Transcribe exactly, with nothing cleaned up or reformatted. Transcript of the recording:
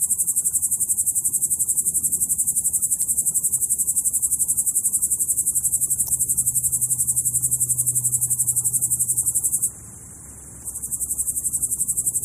(no speech)